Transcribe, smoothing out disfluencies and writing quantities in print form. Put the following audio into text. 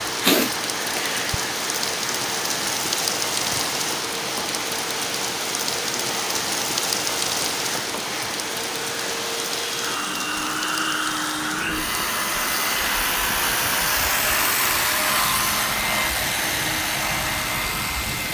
(no speech)